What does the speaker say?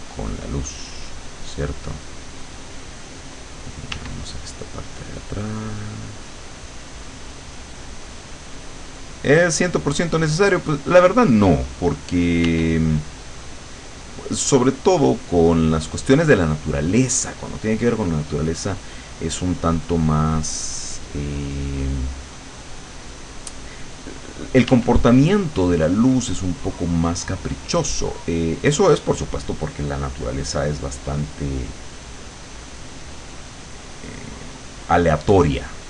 con la luz, ¿cierto? Vamos a esta parte de atrás. ¿Es 100% necesario? Pues la verdad no, porque sobre todo con las cuestiones de la naturaleza, cuando tiene que ver con la naturaleza, es un tanto más... el comportamiento de la luz es un poco más caprichoso. Eso es por supuesto porque la naturaleza es bastante aleatoria,